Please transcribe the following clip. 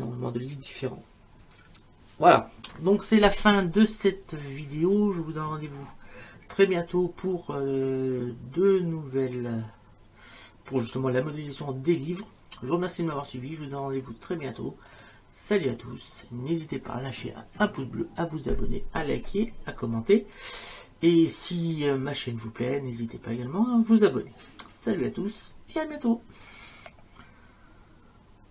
énormément de livres différents. Voilà, donc c'est la fin de cette vidéo. Je vous donne rendez-vous très bientôt pour pour justement la modélisation des livres. Je vous remercie de m'avoir suivi, je vous donne rendez-vous très bientôt. Salut à tous, n'hésitez pas à lâcher un pouce bleu, à vous abonner, à liker, à commenter. Et si ma chaîne vous plaît, n'hésitez pas également à vous abonner. Salut à tous et à bientôt.